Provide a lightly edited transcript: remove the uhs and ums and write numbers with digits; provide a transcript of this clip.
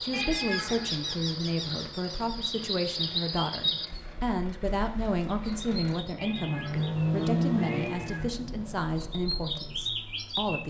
She was busily searching through the neighborhood for a proper situation for her daughter, and, without knowing or considering what their income might be, rejected many as deficient in size and importance. All of